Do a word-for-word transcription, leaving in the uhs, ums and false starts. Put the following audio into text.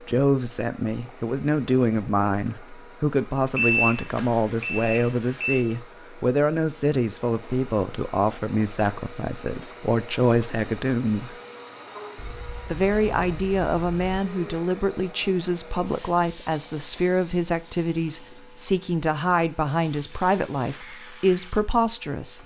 Jove sent me. It was no doing of mine. Who could possibly want to come all this way over the sea, where there are no cities full of people to offer me sacrifices or choice hecatombs? The very idea of a man who deliberately chooses public life as the sphere of his activities, seeking to hide behind his private life, is preposterous.